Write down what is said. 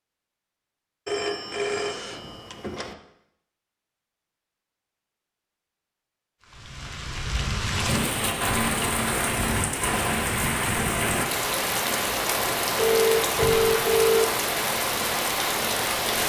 (no speech)